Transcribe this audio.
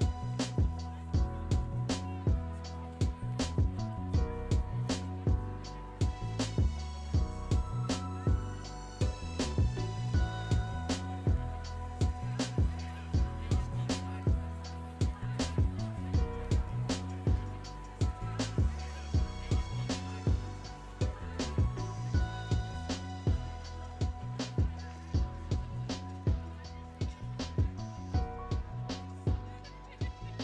(no speech)